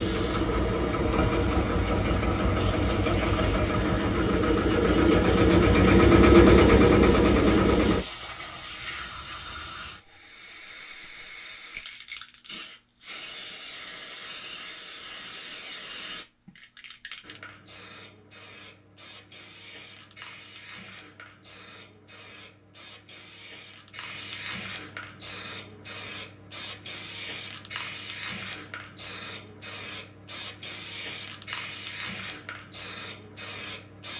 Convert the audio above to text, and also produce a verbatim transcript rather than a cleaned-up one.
(no speech)